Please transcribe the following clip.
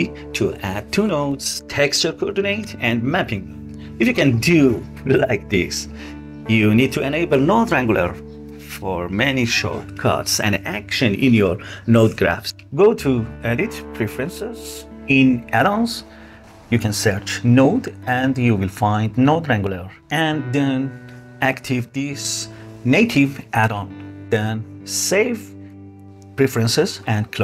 to add 2 nodes, texture coordinate, and mapping. If you can do like this, you need to enable Node Wrangler for many shortcuts and action in your node graphs. Go to Edit, Preferences. In Add-ons, you can search Node and you will find Node Wrangler. And then active this native add-on. Then save Preferences and close.